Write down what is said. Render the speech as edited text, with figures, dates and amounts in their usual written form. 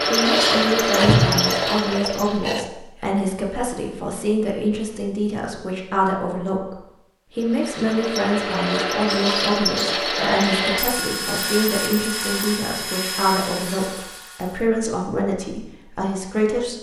He much understands obvious, and his capacity for seeing the interesting details which others overlook. He makes many friends by his obvious, and his capacity for seeing the interesting details which others overlook. Appearance of vanity are his greatest